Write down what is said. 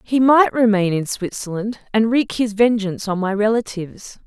He might remain in Switzerland and wreak his vengeance on my relatives.